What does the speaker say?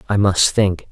I must think.